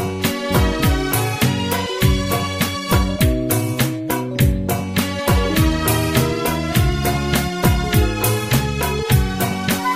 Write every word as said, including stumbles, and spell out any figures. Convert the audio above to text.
(no speech)